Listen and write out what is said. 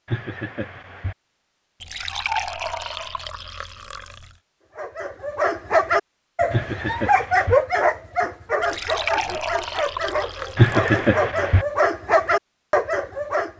(no speech)